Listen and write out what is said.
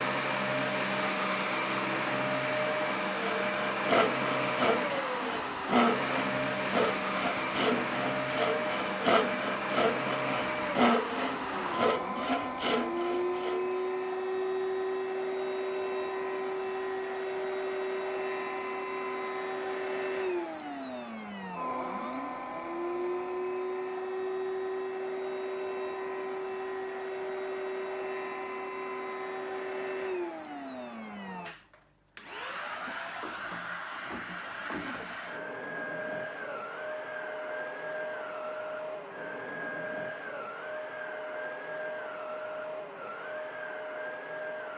(no speech)